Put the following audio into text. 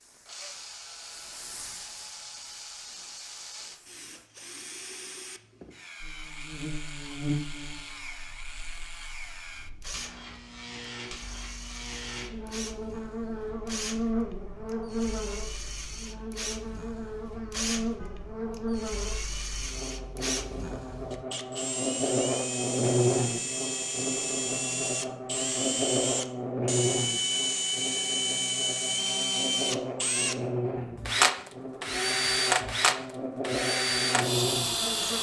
(no speech)